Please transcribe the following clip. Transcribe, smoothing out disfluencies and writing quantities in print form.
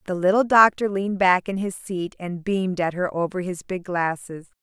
The little doctor leaned back in his seat and beamed at her over his big glasses.